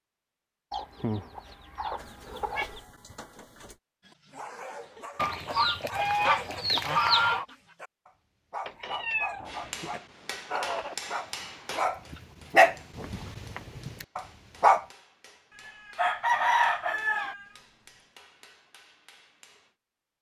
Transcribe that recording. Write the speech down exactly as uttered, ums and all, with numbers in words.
Hmm.